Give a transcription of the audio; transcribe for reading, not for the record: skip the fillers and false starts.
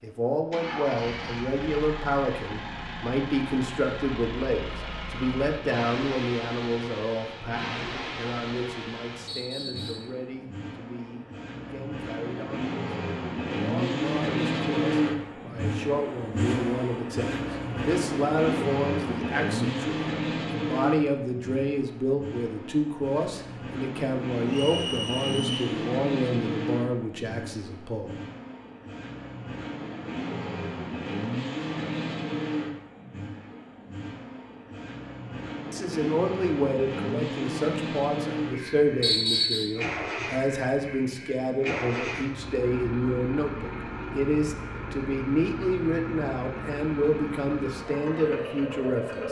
If all went well, a regular pelican might be constructed with legs to be let down when the animals are all packed, and on which it might stand until ready to be again carried on. A long line is caused by a short one near one of its ends. This latter forms the axle tree. The body of the dray is built where the two cross, and the cattle are yoked or harnessed to the long end of the bar, which acts as a pole. This is an orderly way of collecting such parts of the surveying material as has been scattered over each day in your notebook. It is to be neatly written out and will become the standard of future reference.